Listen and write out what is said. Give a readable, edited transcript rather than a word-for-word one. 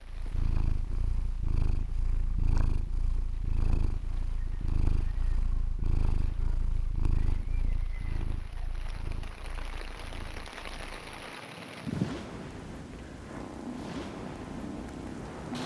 (no speech)